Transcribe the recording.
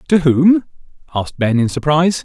To whom? asked Ben in surprise.